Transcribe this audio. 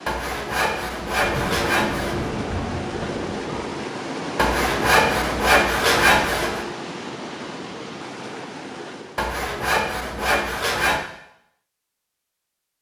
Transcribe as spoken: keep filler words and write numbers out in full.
(no speech)